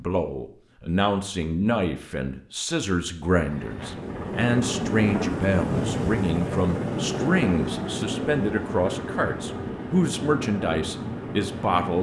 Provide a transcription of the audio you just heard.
blow, announcing knife and scissors grinders, and strange bells ringing from strings suspended across carts, whose merchandise is bottles